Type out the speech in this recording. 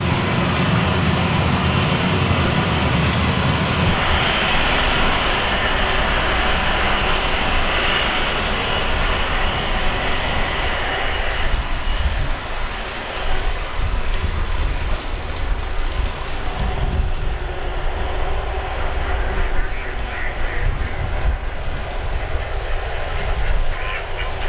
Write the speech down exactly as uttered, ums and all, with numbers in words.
(no speech)